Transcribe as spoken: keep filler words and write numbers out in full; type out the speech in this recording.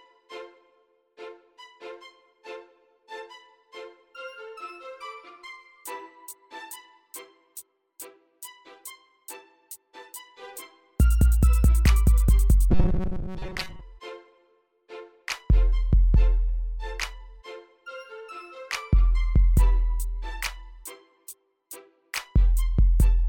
(no speech)